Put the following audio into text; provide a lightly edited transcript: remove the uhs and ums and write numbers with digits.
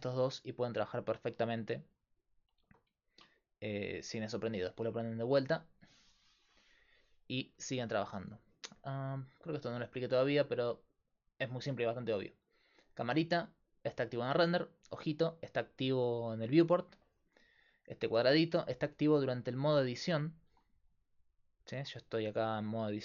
estos dos y pueden trabajar perfectamente sin eso prendido. Después lo prenden de vuelta y siguen trabajando. Creo que esto no lo expliqué todavía, pero es muy simple y bastante obvio. Camarita está activo en el render. Ojito está activo en el viewport. Este cuadradito está activo durante el modo edición. ¿Sí? Yo estoy acá en modo edición.